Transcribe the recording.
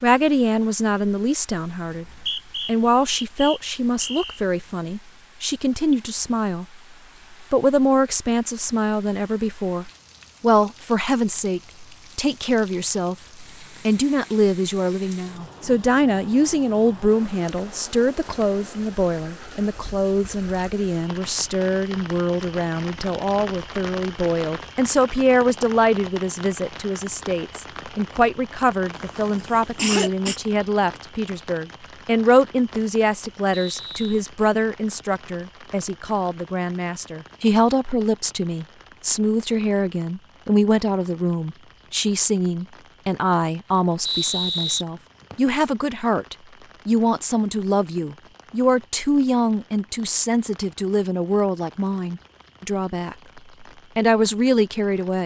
Raggedy Ann was not in the least downhearted, and while she felt she must look very funny, she continued to smile, but with a more expansive smile than ever before. "Well, for heaven's sake, take care of yourself, and do not live as you are living now." So Dinah, using an old broom handle, stirred the clothes in the boiler, and the clothes and Raggedy Ann were stirred and whirled around until all were thoroughly boiled. And so Pierre was delighted with his visit to his estates, and quite recovered the philanthropic mood in which he had left Petersburg, and wrote enthusiastic letters to his brother instructor, as he called the Grand Master. He held up her lips to me, smoothed her hair again, and we went out of the room, she singing, and I almost beside myself. "You have a good heart. You want someone to love you. You are too young and too sensitive to live in a world like mine." Draw back. And I was really carried away.